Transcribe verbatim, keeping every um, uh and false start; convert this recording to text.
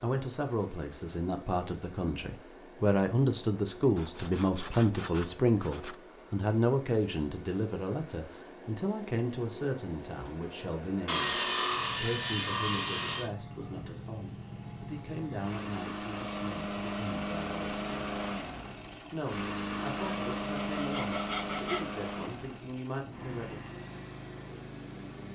I went to several places in that part of the country, where I understood the schools to be most plentifully sprinkled, and had no occasion to deliver a letter until I came to a certain town which shall be named. The person for whom it was addressed was not at home, but he came down at night and was sent to the house. No, I thought of it when I came along. I didn't get one, thinking you might be ready.